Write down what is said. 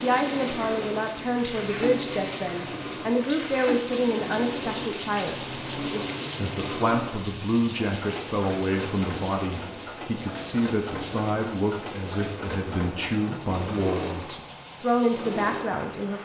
The eyes in the parlor were not turned toward the bridge just then, and the group there was sitting in unexpected silence. As the flap of the blue jacket fell away from the body, he could see that the side looked as if it had been chewed by wolves. Thrown into the background in her